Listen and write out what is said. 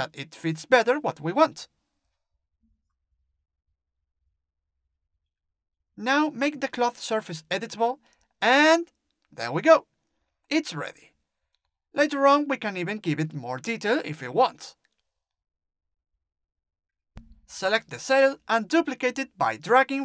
and it fits better what we want. Now make the cloth surface editable, and there we go. It's ready. Later on, we can even give it more detail if we want. Select the sail and duplicate it by dragging